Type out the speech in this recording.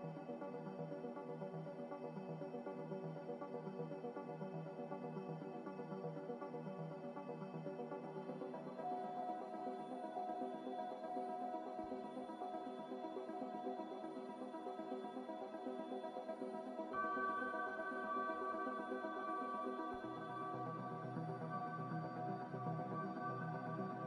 (no speech)